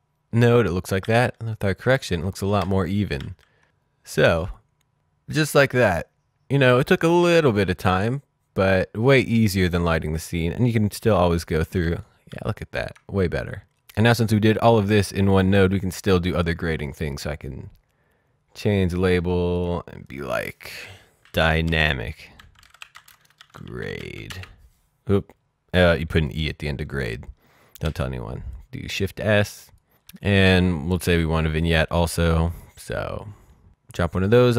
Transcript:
node, it looks like that. And with our correction, it looks a lot more even. So, just like that. You know, it took a little bit of time, but way easier than lighting the scene. And you can still always go through. Yeah, look at that. Way better. And now since we did all of this in one node, we can still do other grading things. So I can change label and be like dynamic grade. Oop. You put an E at the end of grade. Don't tell anyone. Do Shift S. And we'll say we want a vignette also. So drop one of those